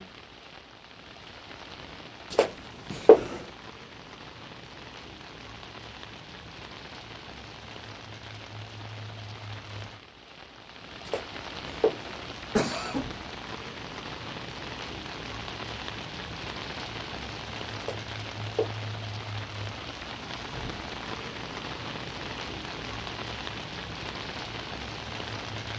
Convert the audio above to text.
(no speech)